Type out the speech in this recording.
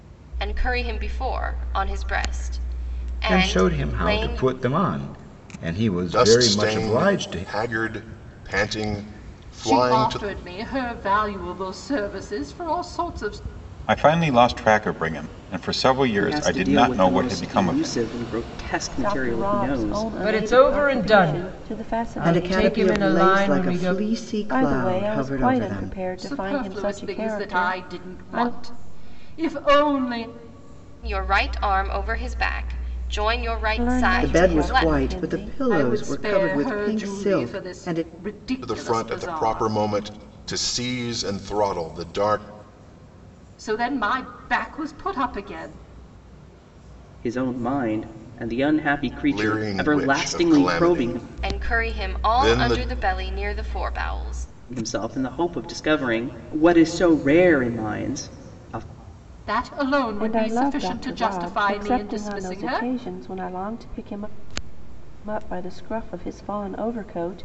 and curry him before on his breast, and showed him how to put them on, and he was very much obliged to him. Haggard, panting, flying to... She offered me her valuable services for all sorts of... I finally lost track of Brigham, and for several years I did not know what had become of him. And grotesque material he knows. But it's over and done. And a canopy of lace like a fleecy cloud hovered over them. To find him such a character that I didn't want. If only... Your right arm over his back. Join your right side. The bed was white, but the pillows were covered with pink silk, and it... To the front at the proper moment to seize and throttle the dark... So then my back was put up again. His own mind, and the unhappy creature everlastingly probing him. And curry him all under the belly near the forebowels. Himself in the hope of discovering what is so rare in minds. That alone would be sufficient to justify me in dismissing her. Occasions when I longed to pick him up by the scruff of his fallen overcoat